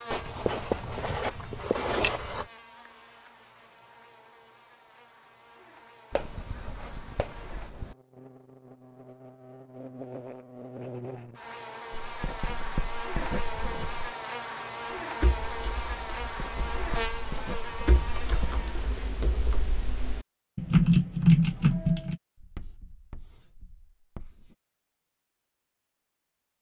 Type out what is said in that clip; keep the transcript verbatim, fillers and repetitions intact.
(no speech)